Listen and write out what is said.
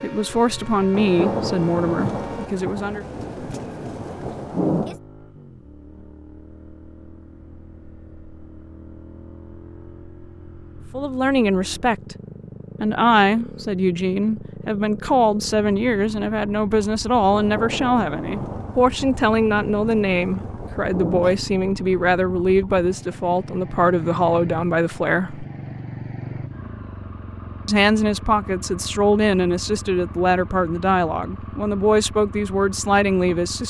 It was forced upon me, said Mortimer, because it was under... full of learning and respect. And I, said Eugene, have been called 7 years and have had no business at all and never shall have any. Fortune telling not know the name, cried the boy, seeming to be rather relieved by this default on the part of the hollow down by the flare. His hands in his pockets had strolled in and assisted at the latter part of the dialogue. When the boy spoke these words slightingly of his sister,